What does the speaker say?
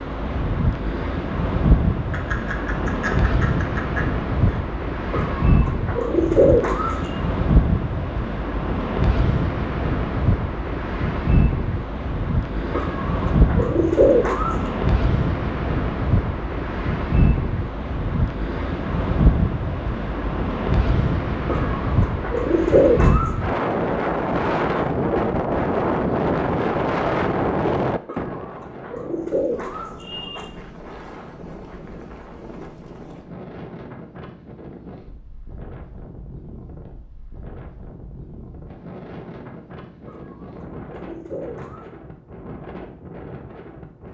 (no speech)